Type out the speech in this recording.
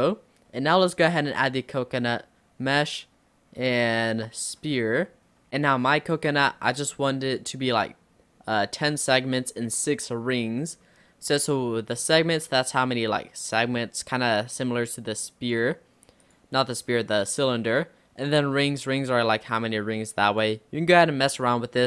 And now let's go ahead and add the coconut mesh and spear. And now my coconut, I just wanted it to be like 10 segments and 6 rings. So the segments, that's how many like segments, kind of similar to the spear. Not the spear, the cylinder. And then rings are like how many rings that way. You can go ahead and mess around with this.